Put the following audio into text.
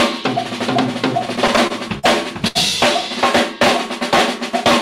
(no speech)